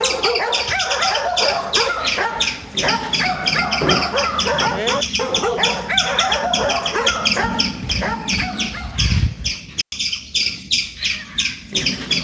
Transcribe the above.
(no speech)